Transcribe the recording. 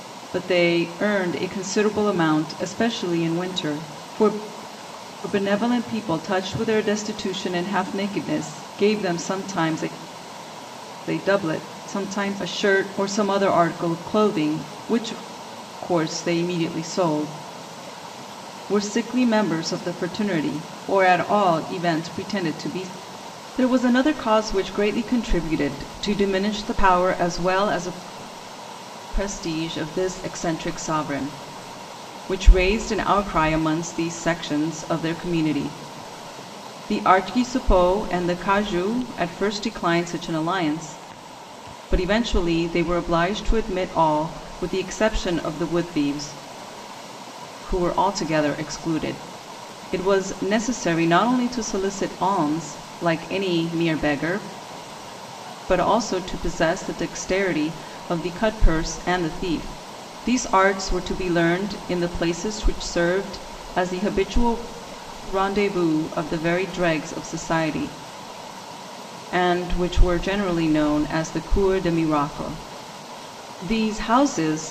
but they earned a considerable amount, especially in winter. For benevolent people, touched with their destitution and half-nakedness, gave them sometimes a doublet, sometimes a shirt or some other article of clothing, which of course they immediately sold. Were sickly members of the fraternity, or at all events pretended to be. There was another cause which greatly contributed to diminish the power as well as the prestige of this eccentric sovereign, which raised an outcry amongst these sections of their community. The Archiesupo and the Caju at first declined such an alliance, but eventually they were obliged to admit all, with the exception of the wood thieves, who were altogether excluded. It was necessary not only to solicit alms, like any mere beggar, but also to possess the dexterity of the cut-purse and the thief. These arts were to be learned in the places which served as the habitual rendezvous of the very dregs of society, and which were generally known as the Cour de Miracle. These houses